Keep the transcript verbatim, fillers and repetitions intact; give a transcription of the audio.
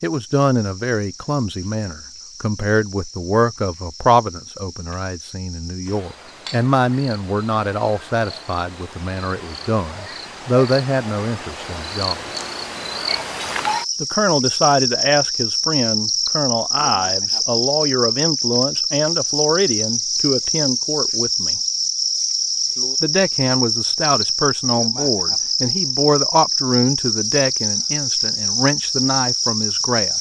It was done in a very clumsy manner, compared with the work of a Providence opener I had seen in New York, and my men were not at all satisfied with the manner it was done, though they had no interest in the job. The colonel decided to ask his friend, Colonel Ives, a lawyer of influence and a Floridian, to attend court with me. The deckhand was the stoutest person on board, and he bore the octoroon to the deck in an instant and wrenched the knife from his grasp.